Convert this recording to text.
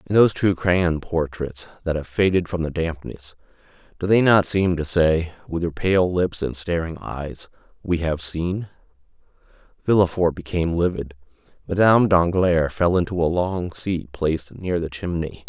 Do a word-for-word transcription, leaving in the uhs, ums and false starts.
And those two crayon portraits that have faded from the dampness, do they not seem to say, with their pale lips and staring eyes, "We have seen"? Villefort became livid. Madame Danglars fell into a long seat placed near the chimney.